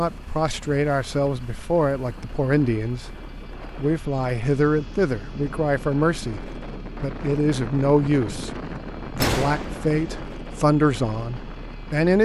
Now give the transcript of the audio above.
not prostrate ourselves before it like the poor Indians. We fly hither and thither. We cry for mercy, but it is of no use. The black fate thunders on, and in